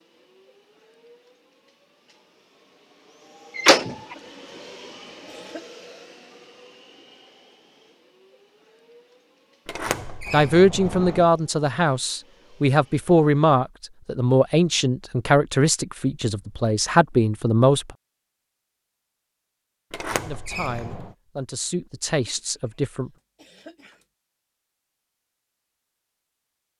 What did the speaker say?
Diverging from the garden to the house, we have before remarked that the more ancient and characteristic features of the place had been, for the most part, of time than to suit the tastes of different